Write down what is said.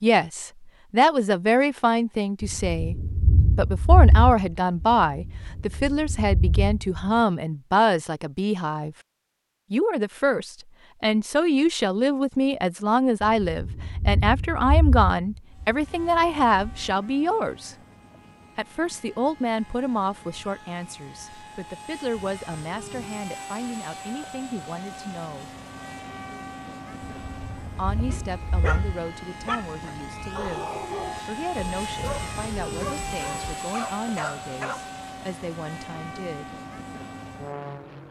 Yes, that was a very fine thing to say. But before an hour had gone by, the fiddler's head began to hum and buzz like a beehive. You are the first, and so you shall live with me as long as I live, and after I am gone, everything that I have shall be yours. At first the old man put him off with short answers, but the fiddler was a master hand at finding out anything he wanted to know. On he stepped along the road to the town where he used to live, for he had a notion to find out whether things were going on nowadays, as they one time did.